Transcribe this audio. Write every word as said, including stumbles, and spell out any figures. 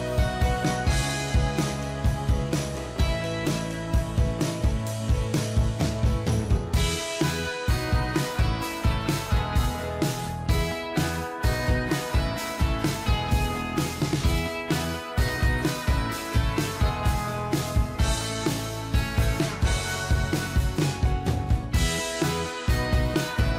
(no speech)